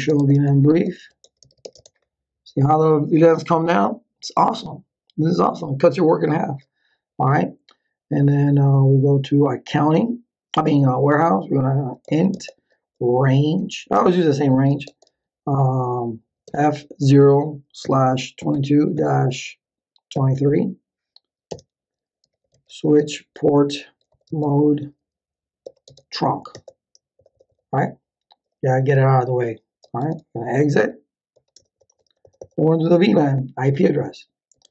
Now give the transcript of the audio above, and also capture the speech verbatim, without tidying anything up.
show again in brief. See how the lens come down? It's awesome. This is awesome. It cuts your work in half. All right. And then uh, we go to accounting. I mean, uh, warehouse. We're going to int range. I always use the same range. Um, F zero slash twenty-two dash twenty-three. Switch port mode trunk. All right. Yeah, get it out of the way. All right. Gonna exit. We're going to the V LAN I P address.